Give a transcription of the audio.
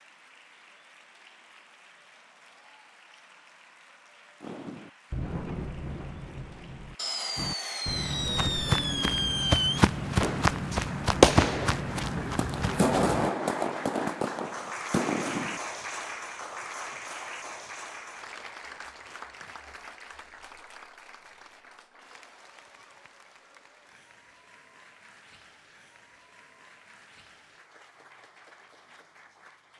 (no speech)